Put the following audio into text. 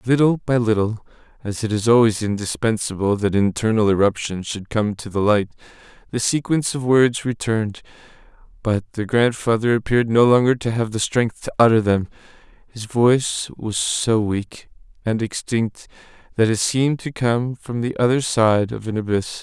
Little by little, as it is always indispensable that internal eruptions should come to the light, the sequence of words returned, but the grandfather appeared no longer to have the strength to utter them. His voice was so weak and extinct that it seemed to come from the other side of an abyss.